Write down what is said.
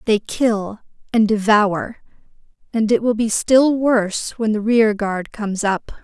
They kill and devour, and it will be still worse when the rear guard comes up.